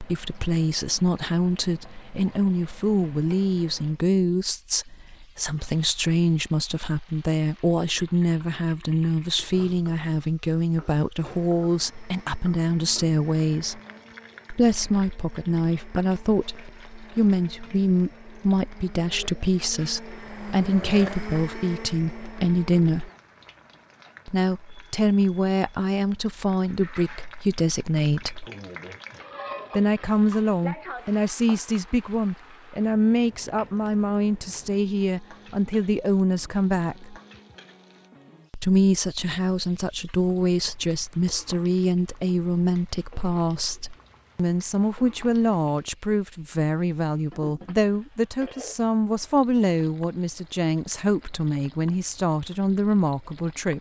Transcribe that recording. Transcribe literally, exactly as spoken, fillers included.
If the place is not haunted, and only full with leaves and ghosts, something strange must have happened there, or I should never have the nervous feeling I have in going about the halls and up and down the stairways. Bless my pocket knife, but I thought you meant we might be dashed to pieces, and incapable of eating any dinner. Now tell me where I am to find the brick you designate. Then I comes along, and I sees this big one, and I makes up my mind to stay here until the owners come back. To me, such a house and such a doorway suggest mystery and a romantic past. Some of which were large, proved very valuable, though the total sum was far below what Mister Jenks hoped to make when he started on the remarkable trip.